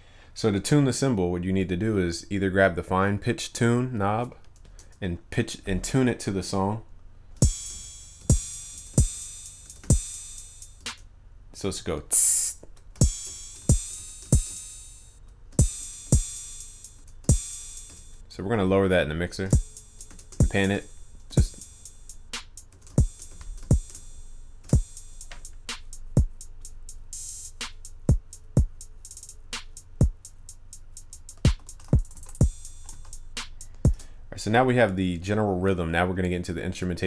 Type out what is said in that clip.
So to tune the cymbal, what you need to do is either grab the fine pitch tune knob and tune it to the song. So let's go tss. So we're gonna lower that in the mixer and pan it. So now we have the general rhythm. Now we're going to get into the instrumentation.